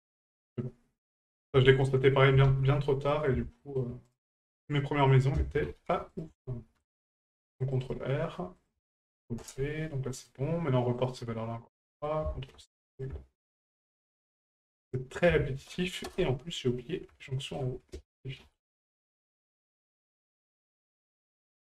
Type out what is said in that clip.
Ça, je l'ai constaté pareil bien trop tard, et du coup, mes premières maisons étaient pas ouf. On contrôle R, OK, donc là c'est bon, maintenant on reporte ces valeurs-là encore pas, CTRL C. C'est très répétitif, et en plus j'ai oublié jonction en haut.